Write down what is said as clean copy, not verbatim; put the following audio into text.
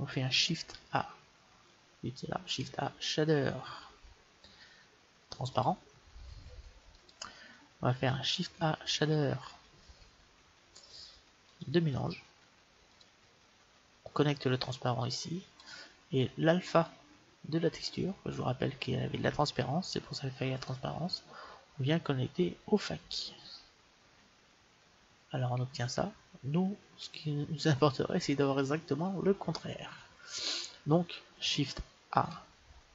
On fait un Shift A. Et c'est là, Shift A, Shader. Transparent. On va faire un Shift A, Shader de mélange. On connecte le transparent ici. Et l'alpha de la texture, je vous rappelle qu'il y avait de la transparence, c'est pour ça qu'il fallait la transparence. On vient connecter au FAC. Alors on obtient ça. Nous, ce qui nous importerait, c'est d'avoir exactement le contraire. Donc, Shift A,